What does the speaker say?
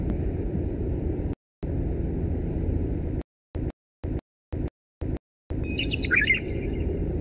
(no speech)